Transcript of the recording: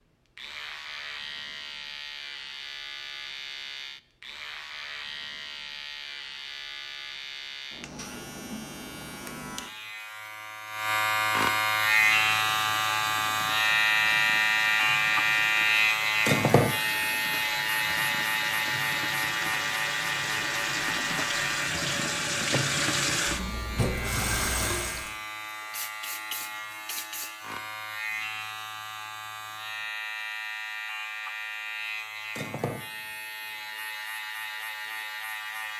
(no speech)